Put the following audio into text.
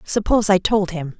Suppose I told him.